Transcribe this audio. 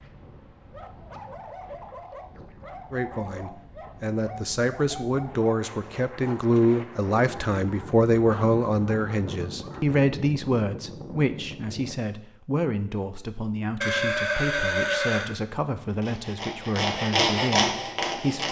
grapevine, and that the cypress wood doors were kept in glue a lifetime before they were hung on their hinges. He read these words, which, as he said, were endorsed upon the outer sheet of paper which served as a cover for the letters which were enclosed within. His